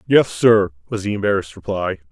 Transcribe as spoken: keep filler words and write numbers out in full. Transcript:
"Yes, sir," was the embarrassed reply.